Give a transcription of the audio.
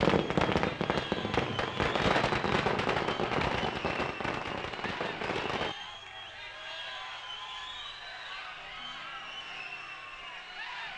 (no speech)